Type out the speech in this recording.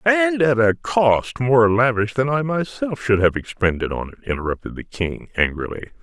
"And at a cost more lavish than I myself should have expended on it," interrupted the king angrily.